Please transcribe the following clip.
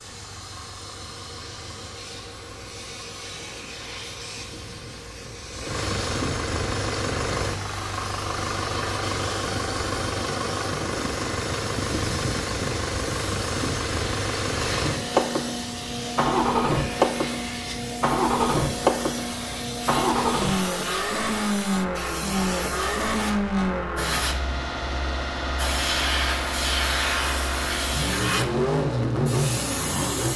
(no speech)